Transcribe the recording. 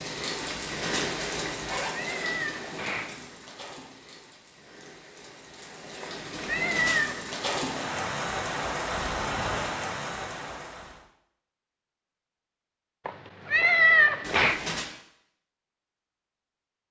(no speech)